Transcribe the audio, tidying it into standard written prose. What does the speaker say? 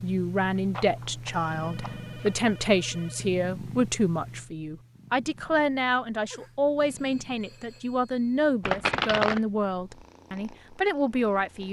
You ran in debt, child. The temptations here were too much for you. I declare now, and I shall always maintain it, that you are the noblest girl in the world, Annie. But it will be all right for you.